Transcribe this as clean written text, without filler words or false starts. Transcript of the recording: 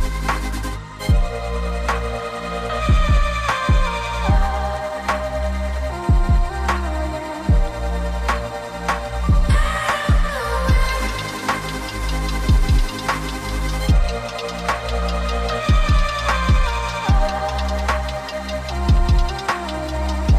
(no speech)